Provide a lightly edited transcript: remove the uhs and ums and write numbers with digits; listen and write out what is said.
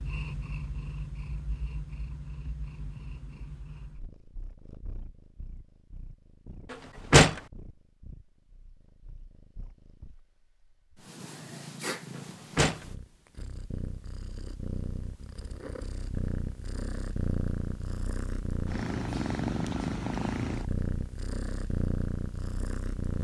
(no speech)